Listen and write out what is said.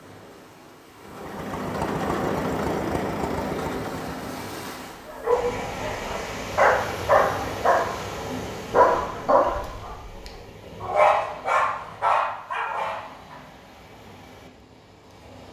(no speech)